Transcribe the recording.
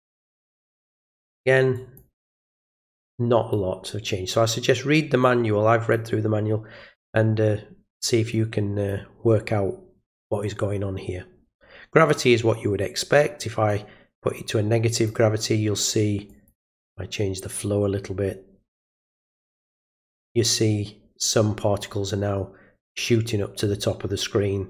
Again, not a lot have changed. So I suggest read the manual. I've read through the manual and see if you can work out what is going on here. Gravity is what you would expect. If I put it to a negative gravity, you'll see, I change the flow a little bit. You see some particles are now shooting up to the top of the screen.